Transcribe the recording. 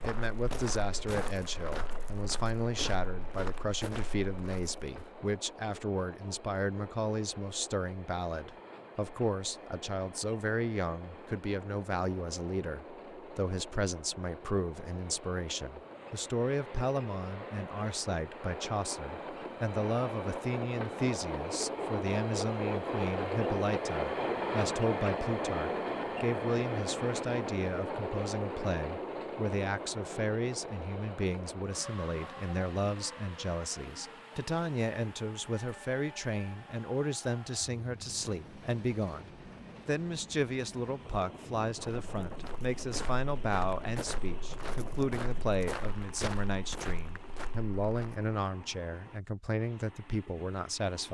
it met with disaster at Edgehill and was finally shattered by the crushing defeat of Naseby, which afterward inspired Macaulay's most stirring ballad. Of course, a child so very young could be of no value as a leader, though his presence might prove an inspiration. The story of Palamon and Arcite by Chaucer, and the love of Athenian Theseus for the Amazonian queen Hippolyta, as told by Plutarch, gave William his first idea of composing a play where the acts of fairies and human beings would assimilate in their loves and jealousies. Titania enters with her fairy train and orders them to sing her to sleep and be gone. Then mischievous little Puck flies to the front, makes his final bow and speech, concluding the play of Midsummer Night's Dream, him lolling in an armchair and complaining that the people were not satisfied.